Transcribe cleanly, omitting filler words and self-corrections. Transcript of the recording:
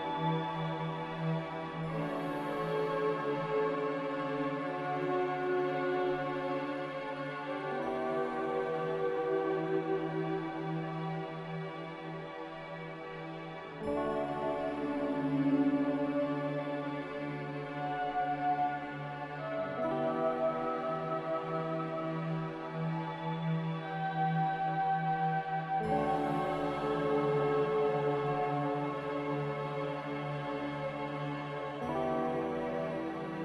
(no speech)